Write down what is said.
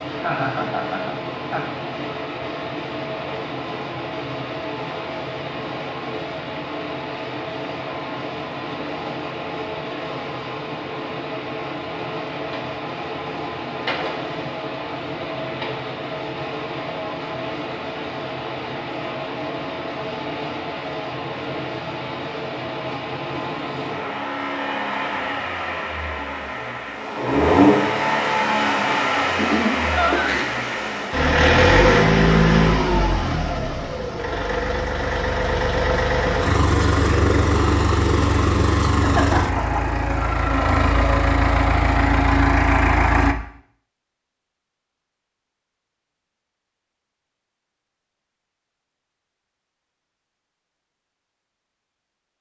(no speech)